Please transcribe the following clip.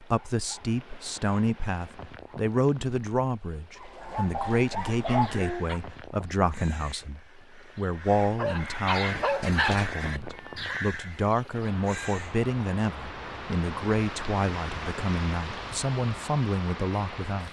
Up the steep, stony path, they rode to the drawbridge and the great gaping gateway of Drachenhausen, where wall and tower and battlement looked darker and more forbidding than ever in the gray twilight of the coming night, someone fumbling with the lock without.